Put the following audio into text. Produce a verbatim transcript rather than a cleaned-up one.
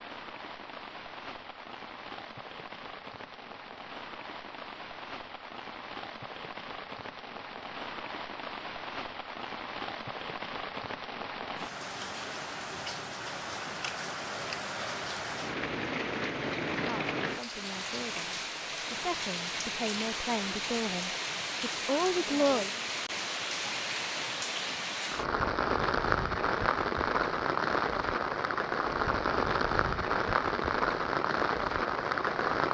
Something in his ear then. The settings became more plain before him. It's all the glory.